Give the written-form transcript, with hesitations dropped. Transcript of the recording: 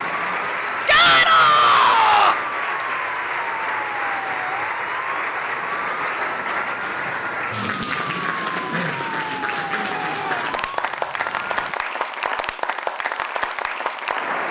Got him!